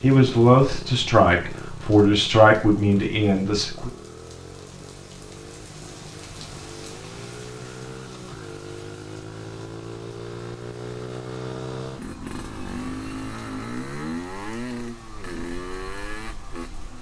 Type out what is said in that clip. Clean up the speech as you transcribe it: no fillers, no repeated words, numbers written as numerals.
He was loath to strike, for to strike would mean to end the sequence.